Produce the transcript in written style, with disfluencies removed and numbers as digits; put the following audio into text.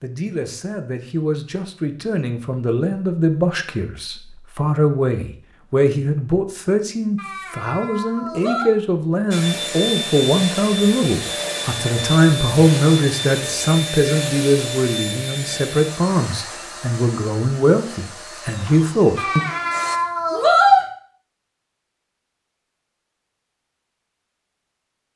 The dealer said that he was just returning from the land of the Bashkirs, far away, where he had bought 13,000 acres of land, all for 1,000 rubles. After a time, Pahom noticed that some peasant dealers were living on separate farms and were growing wealthy, and he thought,